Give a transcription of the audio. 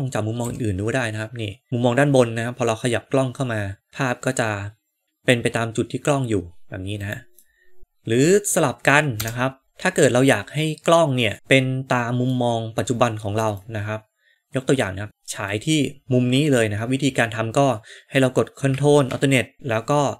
จากมุมมองอื่นดูได้นะครับนี่มุมมองด้านบนนะครับพอเราขยับกล้องเข้ามาภาพก็จะเป็นไปตามจุดที่กล้องอยู่แบบนี้นะหรือสลับกันนะครับถ้าเกิดเราอยากให้กล้องเนี่ยเป็นตามมุมมองปัจจุบันของเรานะครับยกตัวอย่างนะครับฉายที่มุมนี้เลยนะครับวิธีการทำก็ให้เรากด Ctrl Alternate แล้วก็